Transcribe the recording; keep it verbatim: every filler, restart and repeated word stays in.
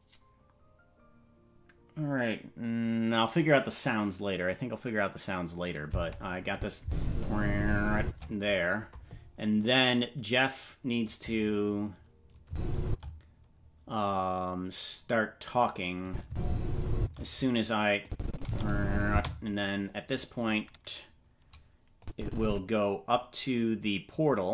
Alright, mm, I'll figure out the sounds later. I think I'll figure out the sounds later, but I got this there. And then Jeff needs to um, start talking as soon as I... And then at this point, it will go up to the portal.